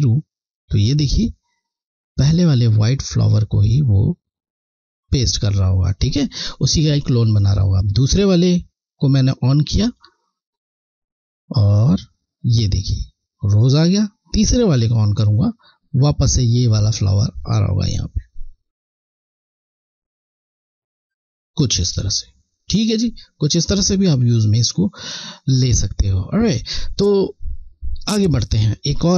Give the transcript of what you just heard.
तो ये देखिए पहले वाले व्हाइट फ्लावर को ही वो पेस्ट कर रहा होगा, ठीक है, उसी का एक क्लोन बना रहा होगा। अब दूसरे वाले को मैंने ऑन किया और ये देखिए रोज आ गया। तीसरे वाले को ऑन करूंगा, वापस से ये वाला फ्लावर आ रहा होगा यहाँ पे, कुछ इस तरह से, ठीक है जी। कुछ इस तरह से भी आप यूज में इसको ले सकते हो। ऑलराइट, तो आगे बढ़ते हैं। एक और